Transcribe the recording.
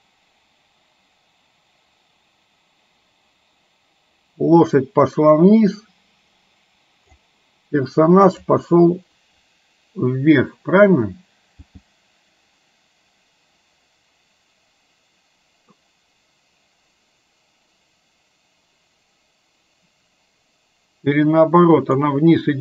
Лошадь пошла вниз, персонаж пошел вверх, правильно? Или наоборот, она вниз идет.